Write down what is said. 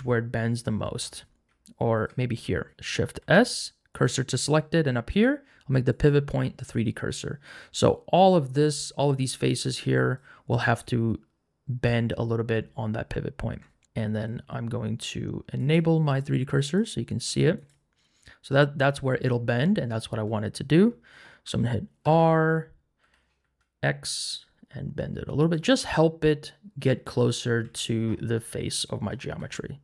where it bends the most, or maybe here. Shift S, cursor to selected, and up here, I'll make the pivot point the 3D cursor. So all of these faces here will have to bend a little bit on that pivot point. And then I'm going to enable my 3D cursor so you can see it. So that's where it'll bend, and that's what I wanted to do. So I'm gonna hit R, X, and bend it a little bit. Just help it get closer to the face of my geometry.